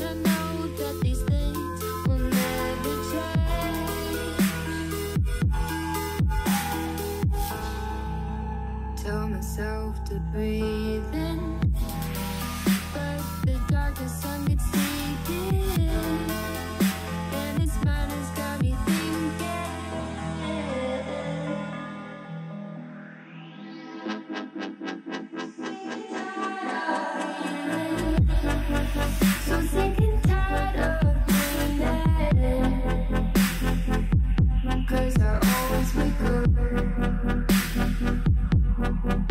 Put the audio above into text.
To breathe in, but the darkest sun gets taken, and this mind has got me thinking. So sick and tired of doing that, 'cause I always wake up